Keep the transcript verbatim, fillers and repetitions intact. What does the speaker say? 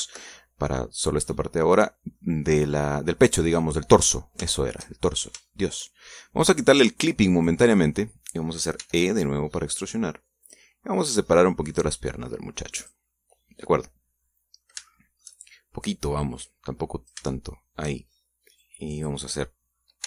para solo esta parte ahora de la, del pecho, digamos, del torso. Eso era, el torso. Dios. Vamos a quitarle el clipping momentáneamente y vamos a hacer E de nuevo para extrusionar. Y vamos a separar un poquito las piernas del muchacho. ¿De acuerdo? Poquito, vamos, tampoco tanto. Ahí. Y vamos a hacer